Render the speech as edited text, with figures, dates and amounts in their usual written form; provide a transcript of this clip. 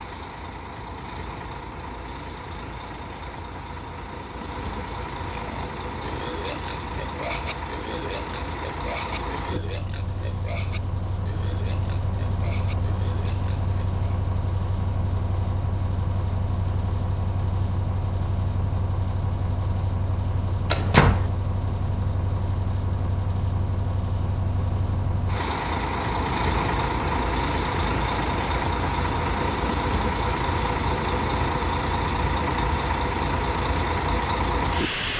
(no speech)